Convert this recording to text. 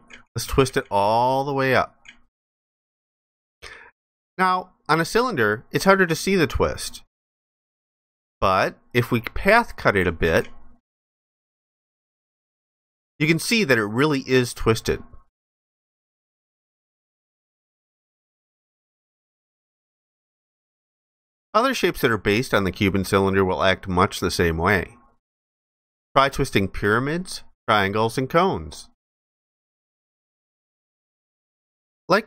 Let's twist it all the way up. Now, on a cylinder, it's harder to see the twist. But if we path cut it a bit, you can see that it really is twisted. Other shapes that are based on the Cuban cylinder will act much the same way. Try twisting pyramids, triangles, and cones. Like